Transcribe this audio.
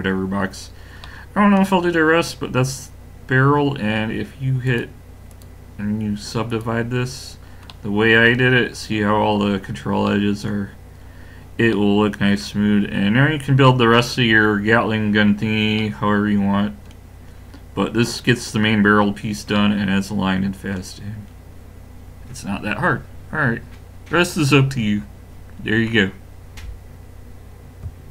whatever box. I don't know if I'll do the rest, but that's barrel, and if you hit and you subdivide this the way I did it, see how all the control edges are, it will look nice, smooth, and now you can build the rest of your Gatling gun thingy however you want. But this gets the main barrel piece done and it's aligned and fast, and it's not that hard. Alright, the rest is up to you. There you go.